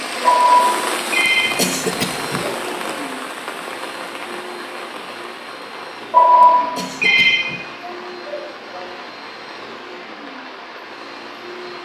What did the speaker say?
(no speech)